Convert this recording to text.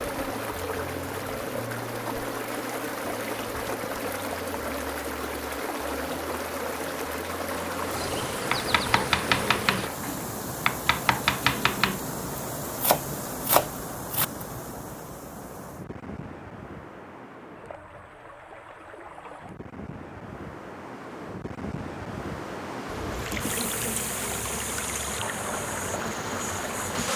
(no speech)